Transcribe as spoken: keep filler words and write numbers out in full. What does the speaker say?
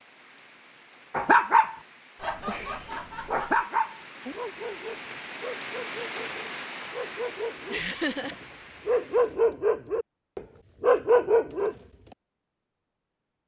(no speech)